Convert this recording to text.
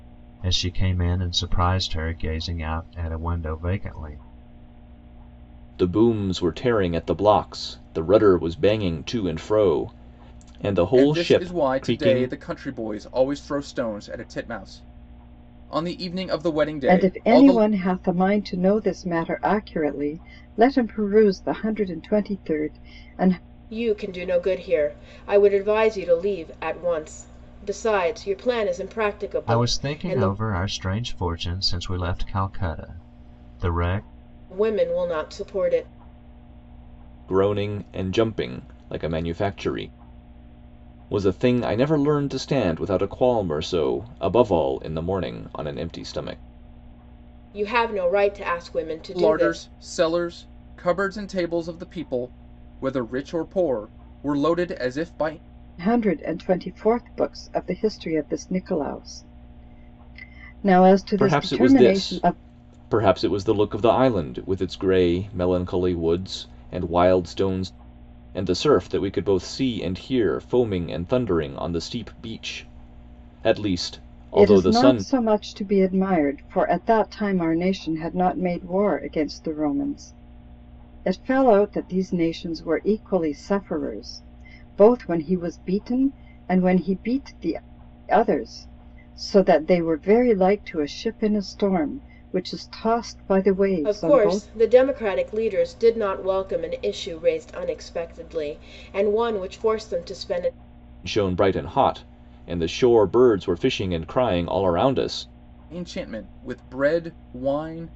as she came in and surprised her gazing out at a window vacantly. The booms were tearing at the blocks, the rudder was banging to and fro, and the whole ship is why today the country boys always throw stones at a titmouse. On the evening of the wedding day, and if anyone hath a mind to know this matter accurately, let him peruse the 123rd and... You can do no good here. I would advise you to leave at once. Besides, your plan is impracticable. I was thinking over our strange fortune since we left Calcutta. The wreck. Women will not support it. Groaning and jumping like a manufactory was a thing I never learned to stand without a qualm or so, above all in the morning on an empty stomach. You have no right to ask women to do this. Larders, cellars, cupboards and tables of the people, whether rich or poor, were loaded as if by 124th books of the history of this Nikolaus. Now as to this determination of... Perhaps it was the look of the island, with its grey, melancholy woods, and wild stones, and the surf that we could both see and hear foaming and thundering on the steep beach. At least, although the sun... It is not so much to be admired, for at that time our nation had not made war against the Romans. It fell out that these nations were equally sufferers, both when he was beaten and when he beat the others, so that they were very like to a ship in a storm, which is tossed by the waves. Of course, the democratic leaders did not welcome an issue raised unexpectedly, and one which forced them to spend it. Shone bright and hot, and the shore birds were fishing and crying all around us. Enchantment with bread, wine,